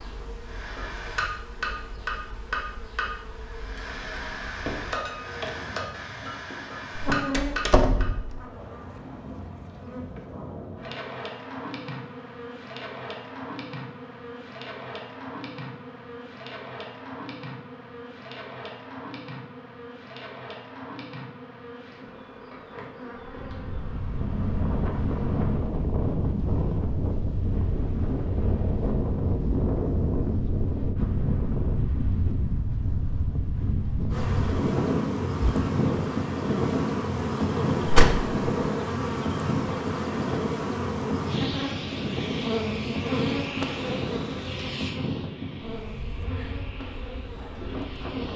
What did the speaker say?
(no speech)